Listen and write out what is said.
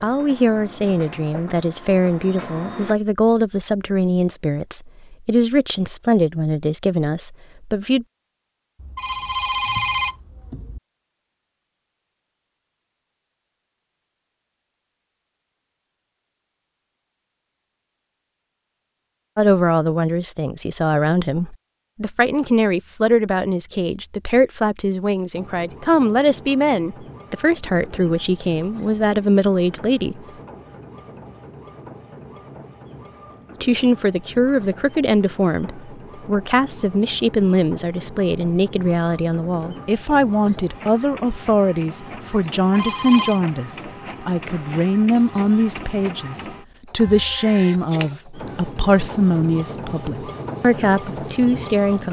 All we hear or say in a dream that is fair and beautiful is like the gold of the subterranean spirits. It is rich and splendid when it is given us, but viewed over all the wondrous things he saw around him. The frightened canary fluttered about in his cage, the parrot flapped his wings and cried, "Come, let us be men!" The first heart through which he came was that of a middle-aged lady. Institution for the cure of the crooked and deformed, where casts of misshapen limbs are displayed in naked reality on the wall. If I wanted other authorities for jaundice and jaundice, I could rain them on these pages, to the shame of a parsimonious public. A cap of 2 staring